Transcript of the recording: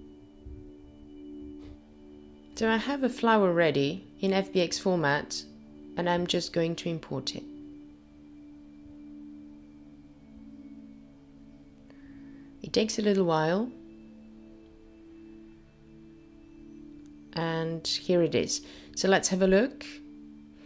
So I have a flower ready in FBX format and I'm just going to import it. It takes a little while. And here it is. So let's have a look.